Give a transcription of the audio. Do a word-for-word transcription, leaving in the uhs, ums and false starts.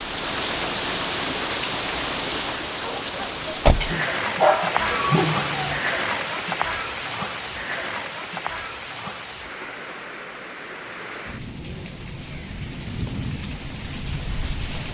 (no speech)